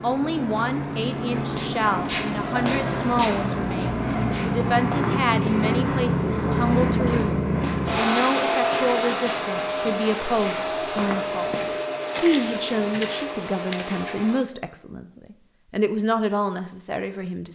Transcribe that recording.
Only one 8-inch shell and 100 small ones remained. The defenses had in many places tumbled to ruins, and no effectual resistance could be opposed or insulted. He had shown that she could govern the country most excellently, and it was not at all necessary for him to